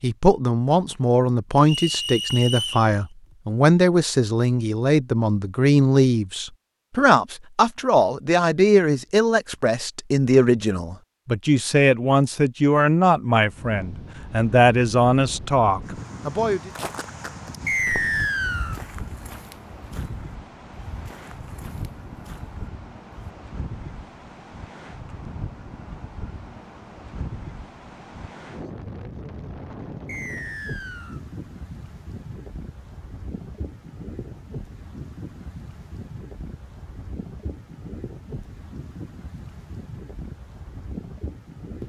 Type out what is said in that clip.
He put them once more on the pointed sticks near the fire, and when they were sizzling he laid them on the green leaves. Perhaps, after all, the idea is ill expressed in the original. But you say at once that you are not my friend, and that is honest talk. A boy who did...